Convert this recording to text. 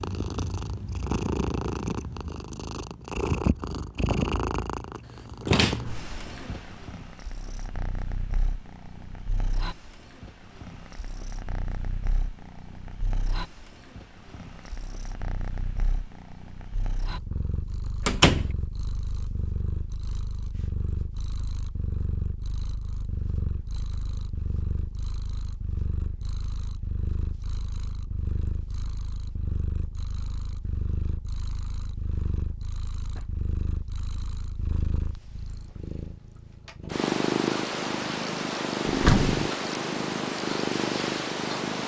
(no speech)